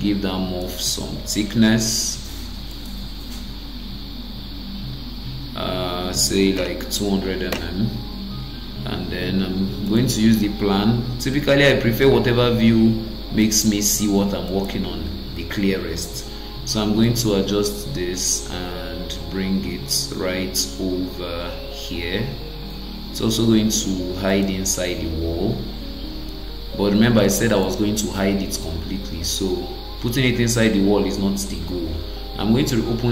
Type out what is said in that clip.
give that morph some thickness, say like 200 mm, and then I'm going to use the plan. Typically I prefer whatever view makes me see what I'm working on the clearest, so I'm going to adjust this and bring it right over here. It's also going to hide inside the wall, but remember I said I was going to hide it completely, so putting it inside the wall is not the goal. I'm going to open